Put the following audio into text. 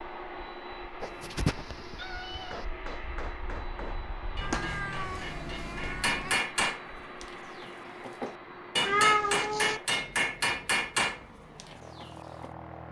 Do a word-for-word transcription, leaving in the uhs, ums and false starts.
(no speech)